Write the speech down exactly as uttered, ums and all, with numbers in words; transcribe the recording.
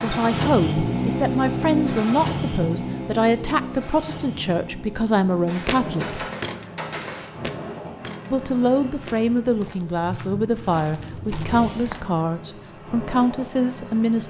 What I hope is that my friends will not suppose that I attack the Protestant Church because I am a Roman Catholic. Able to load the frame of the looking-glass over the fire with countless cards from countesses and ministers